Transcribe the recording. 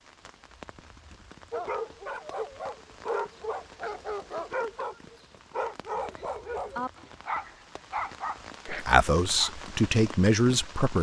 Athos, to take measures preparatory